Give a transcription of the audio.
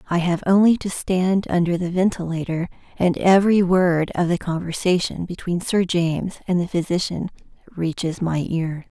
I have only to stand under the ventilator, and every word of the conversation between Sir James and the physician reaches my ear.